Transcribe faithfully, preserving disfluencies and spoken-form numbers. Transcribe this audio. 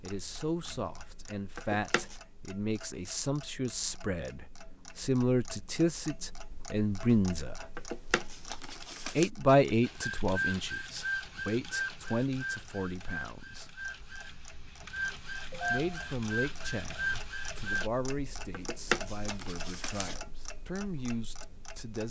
It is so soft and fat it makes a sumptuous spread, similar to Tilsit and Brinza. eight by eight to twelve inches. Weight twenty to forty pounds. Made from Lake Chad to the Barbary States by Berber tribes. Term used to designate